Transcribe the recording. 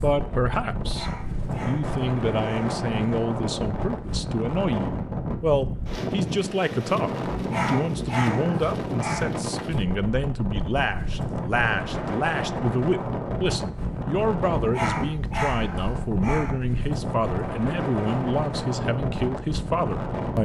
But perhaps you think that I am saying all this on purpose to annoy you. Well, he's just like a top. He wants to be rolled up and set spinning and then to be lashed with a whip. Listen, your brother is being tried now for murdering his father and everyone loves his having killed his father.